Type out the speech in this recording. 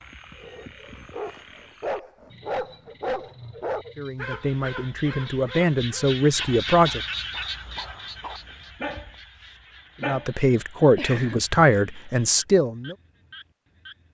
fearing that they might entreat him to abandon so risky a project. Out the paved court till he was tired, and still no